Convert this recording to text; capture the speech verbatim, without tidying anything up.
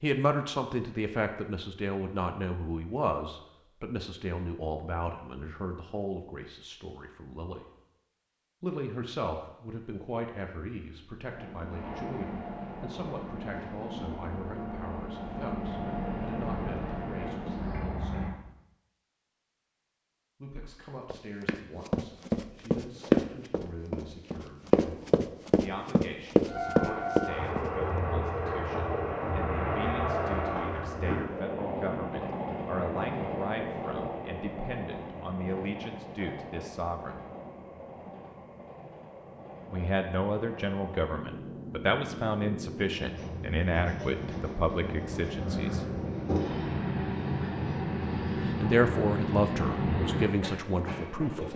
He had muttered something to the effect that Missus Dale would not know who he was, but Missus Dale knew all about him, and had heard the whole of Grace's story from Lily. Lily herself would have been quite at her ease, protected by Lady Julia, and somewhat protected also by her own powers of fence, and did not know that Grace was there also. Lupex come upstairs at once. She then stepped into the room and secured the door. The obligation to support the state under both the Constitution and the obedience due to either state or federal government are alike derived from and dependent on the allegiance due to this sovereign. We had no other general government, but that was found insufficient and inadequate to the public exigencies. And therefore had loved her, and was giving such wonderful proof of